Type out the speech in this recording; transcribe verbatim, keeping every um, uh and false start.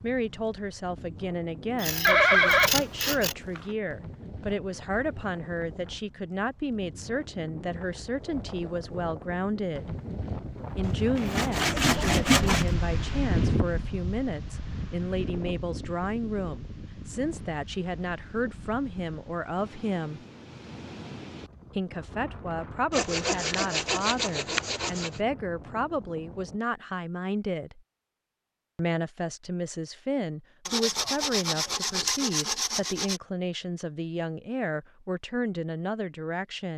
Mary told herself again and again that she was quite sure of Tregear, but it was hard upon her that she could not be made certain that her certainty was well grounded. In June last, she had seen him by chance for a few minutes in Lady Mabel's drawing room. Since that, she had not heard from him or of him. King Cophetua probably had not a father, and the beggar probably was not high-minded. Manifest to Missus Finn, who was clever enough to perceive that the inclinations of the young heir were turned in another direction.